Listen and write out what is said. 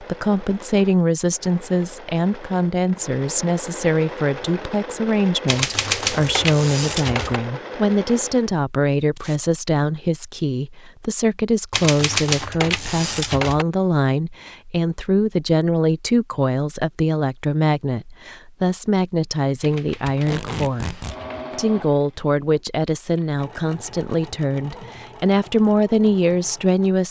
The compensating resistances and condensers necessary for a duplex arrangement are shown in the diagram. When the distant operator presses down his key, the circuit is closed and a current passes along the line and through the generally two coils of the electromagnet, thus magnetizing the iron core. Goal toward which Edison now constantly turned, and after more than a year's strenuous